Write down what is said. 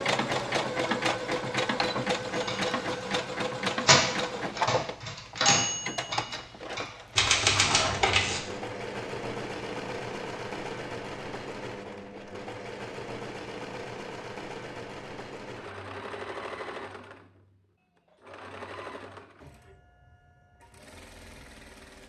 (no speech)